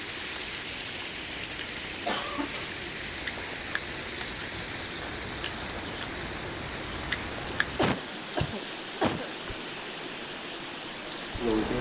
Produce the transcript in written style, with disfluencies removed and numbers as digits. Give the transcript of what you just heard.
(no speech)